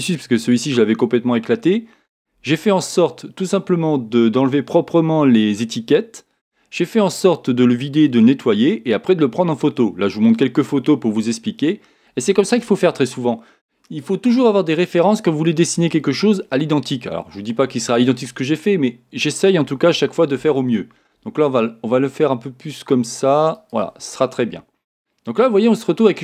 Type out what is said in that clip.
parce que celui-ci, je l'avais complètement éclaté. J'ai fait en sorte tout simplement d'enlever proprement les étiquettes. J'ai fait en sorte de le vider, de le nettoyer et après de le prendre en photo. Là, je vous montre quelques photos pour vous expliquer. Et c'est comme ça qu'il faut faire très souvent. Il faut toujours avoir des références quand vous voulez dessiner quelque chose à l'identique. Alors, je ne vous dis pas qu'il sera identique à ce que j'ai fait, mais j'essaye en tout cas à chaque fois de faire au mieux. Donc là, on va le faire un peu plus comme ça. Voilà, ce sera très bien. Donc là, vous voyez, on se retrouve avec